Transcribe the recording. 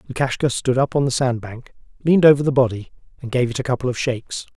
Lukashka stood up on the sandbank, leaned over the body, and gave it a couple of shakes.